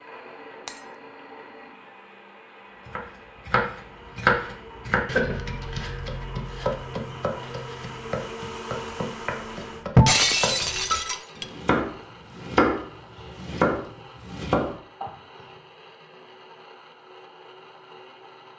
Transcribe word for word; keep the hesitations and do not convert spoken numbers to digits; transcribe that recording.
(no speech)